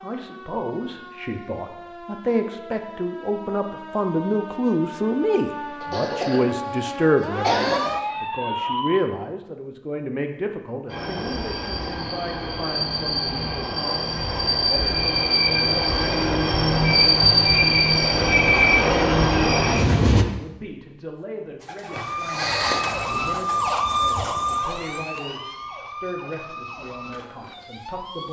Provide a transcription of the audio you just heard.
"I suppose," she thought, "that they expect to open up a fund of new clues through me." But she was disturbed nevertheless, because she realized that it was going to make difficult if they knew that she had been trying to find something that was would be to delay the dreaded climax of the Pony Riders stirred restlessly on their cots and tucked the